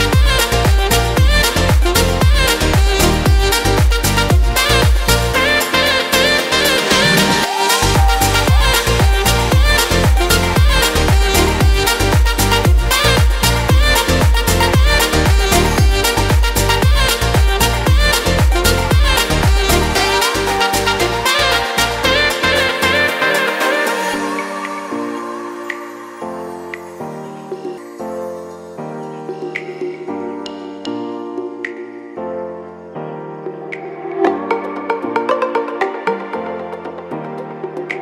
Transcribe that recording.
(no speech)